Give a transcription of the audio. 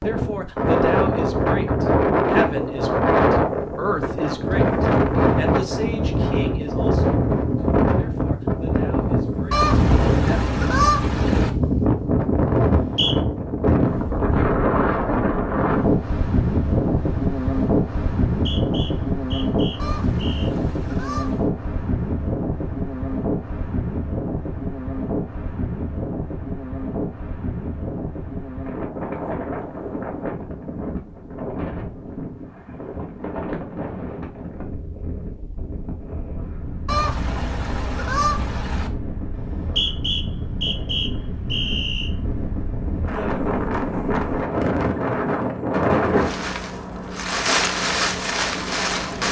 Therefore, the Tao is great, heaven is great, earth is great, and the sage king is also great. Therefore, the Tao is great,